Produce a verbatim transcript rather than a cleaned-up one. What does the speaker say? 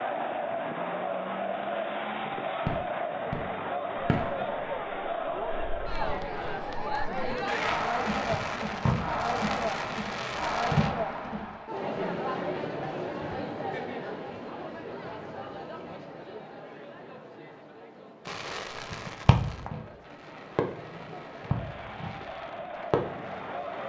(no speech)